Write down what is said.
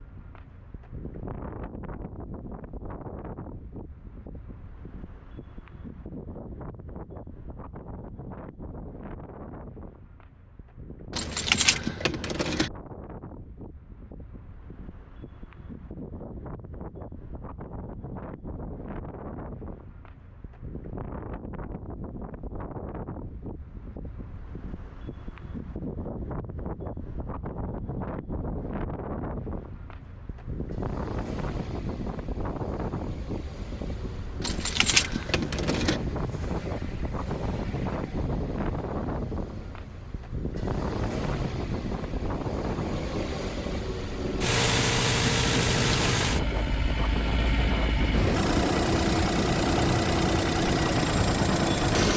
(no speech)